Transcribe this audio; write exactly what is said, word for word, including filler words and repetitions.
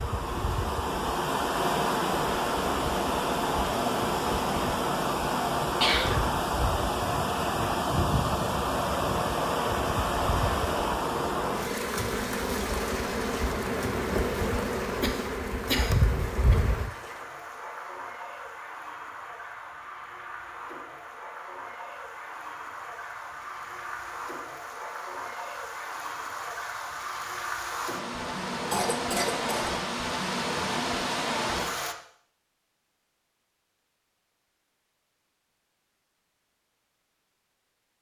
(no speech)